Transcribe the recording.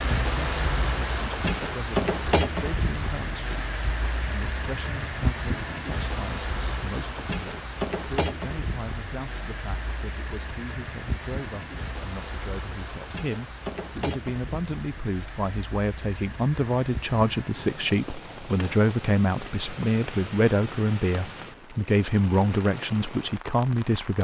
Him, he would have been abundantly pleased by his way of taking undivided charge of the 6 sheep when the drover came out besmeared with red ochre and beer, and gave him wrong directions which he calmly disregarded.